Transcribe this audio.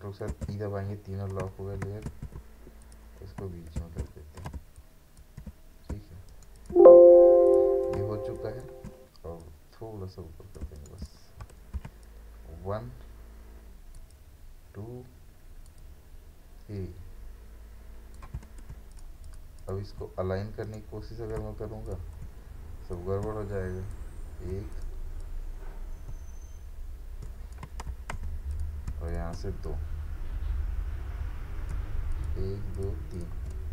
लोग साथ ई दबाएंगे, तीनों लॉक हो गए लेयर, इसको बीच में कर देते हैं। ठीक है, ये हो चुका है और थोड़ा सा ऊपर कर देंगे बस 1 2 3। अब इसको अलाइन करने की कोशिश अगर मैं करूँगा सब गड़बड़ हो जाएगा। 1 और यहाँ से 2, 1 2 3।